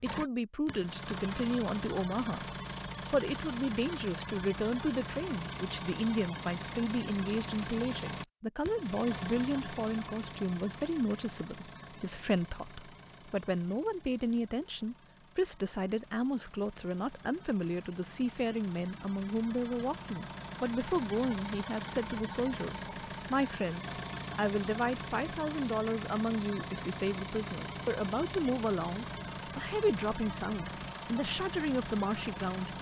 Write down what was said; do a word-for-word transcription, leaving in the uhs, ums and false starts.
it would be prudent to continue on to Omaha, for it would be dangerous to return to the train, which the Indians might still be engaged in pillaging. The colored boy's brilliant foreign costume was very noticeable, his friend thought. But when no one paid any attention, Pris decided Amos's clothes were not unfamiliar to the seafaring men among whom they were walking. But before going, he had said to the soldiers, "My friends, I will divide five thousand dollars among you if we save the prisoners." We're about to move along, a heavy dropping sound, and the shuddering of the marshy ground